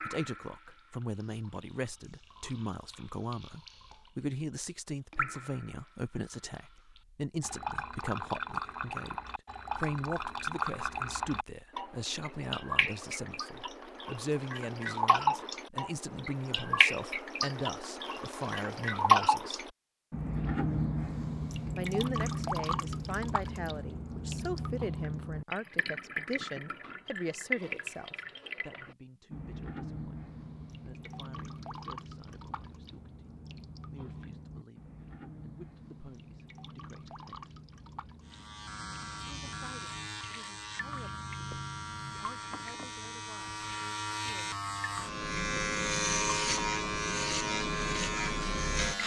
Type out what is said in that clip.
At 8 o'clock, from where the main body rested, 2 miles from Coamo, we could hear the 16th Pennsylvania open its attack, then instantly become hotly engaged. Crane walked to the crest and stood there, as sharply outlined as the semaphore, observing the enemy's lines, and instantly bringing upon himself and us the fire of many Morses. By noon the next day, his fine vitality, which so fitted him for an Arctic expedition, had reasserted itself. That would have been too bitter a disappointment, and as the firing from the further side of Ohio still continued, we refused to believe it, and whipped the ponies to great effect.